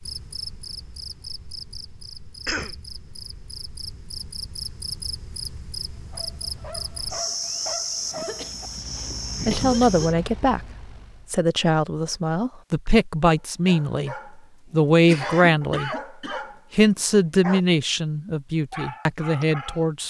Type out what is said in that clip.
"And tell Mother when I get back," said the child with a smile. The pick bites meanly, the wave grandly. Hints a diminution of beauty. Back of the head towards